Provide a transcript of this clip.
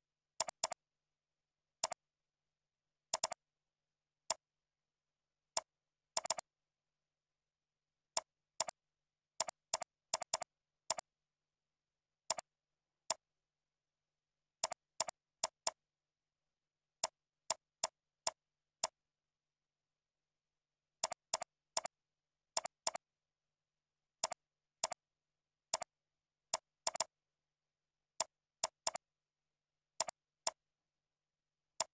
(no speech)